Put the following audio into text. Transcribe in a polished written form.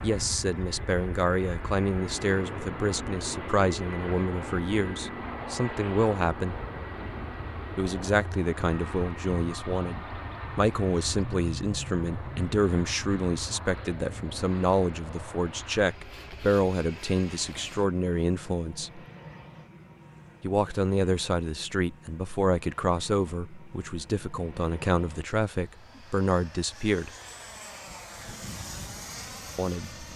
"Yes," said Miss Berengaria, climbing the stairs with a briskness surprising in a woman of her years. "Something will happen." It was exactly the kind of will Julius wanted. Michael was simply his instrument, and Dervim shrewdly suspected that from some knowledge of the forged check, Beryl had obtained this extraordinary influence. He walked on the other side of the street, and before I could cross over, which was difficult on account of the traffic, Bernard disappeared. Wanted.